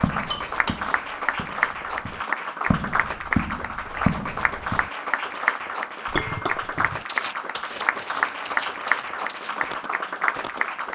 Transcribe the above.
(no speech)